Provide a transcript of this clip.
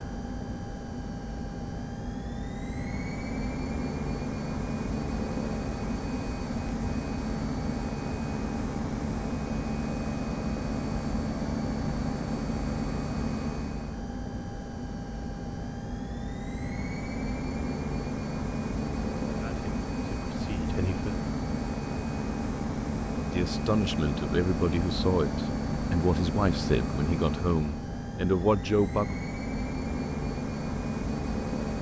The astonishment of everybody who saw it, and what his wife said when he got home, and of what Joe Buck